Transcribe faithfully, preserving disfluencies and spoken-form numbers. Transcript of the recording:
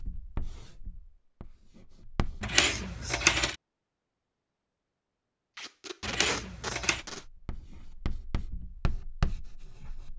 (no speech)